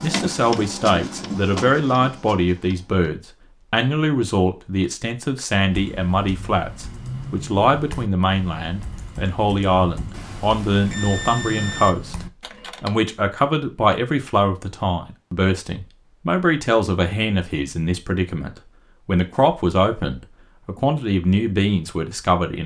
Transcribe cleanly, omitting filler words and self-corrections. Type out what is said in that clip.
Mr. Selby states that a very large body of these birds annually resort to the extensive sandy and muddy flats which lie between the mainland and Holy Island on the Northumbrian coast, and which are covered by every flow of the Tyne bursting. Mowbray tells of a hen of his in this predicament. When the crop was opened, a quantity of new beans were discovered in